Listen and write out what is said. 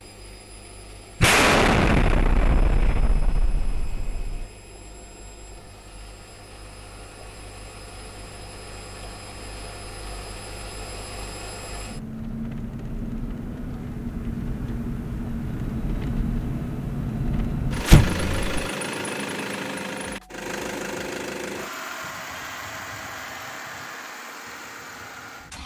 (no speech)